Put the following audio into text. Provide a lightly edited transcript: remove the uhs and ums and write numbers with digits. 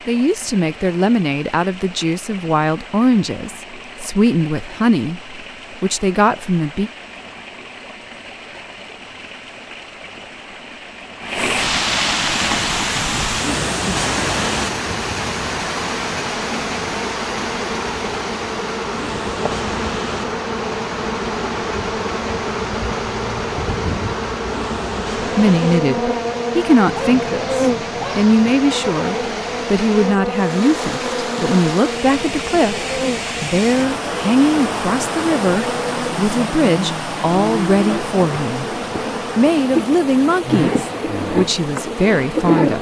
They used to make their lemonade out of the juice of wild oranges, sweetened with honey, which they got from the beach. Minnie knitted. He cannot think this, and you may be sure that he would not have you think it. But when you look back at the cliff, there, hanging across the river, was a bridge all ready for him, made of living monkeys, which he was very fond of.